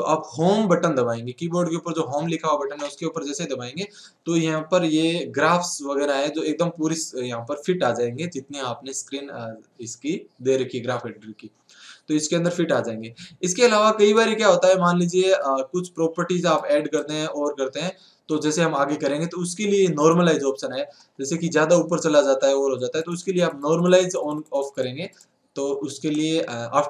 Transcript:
तो आप home button दबाएंगे, कीबोर्ड के ऊपर जो होम लिखा हुआ बटन है उसके ऊपर जैसे दबाएंगे तो यहाँ पर ये ग्राफ्स वगैरह है जो एकदम पूरी यहाँ पर फिट आ जाएंगे, जितनी आपने स्क्रीन इसकी दे रखी ग्राफ एडिटर की, तो इसके अंदर फिट आ जाएंगे। इसके अलावा कई बार क्या होता है, मान लीजिए कुछ प्रॉपर्टीज आप ऐड करते हैं और करते हैं, तो जैसे हम आगे करेंगे तो उसके लिए नॉर्मलाइज ऑप्शन है, जैसे कि ज्यादा ऊपर चला जाता है और हो जाता है, तो उसके लिए आप नॉर्मलाइज ऑन ऑफ करेंगे। तो उसके लिए आफ्टर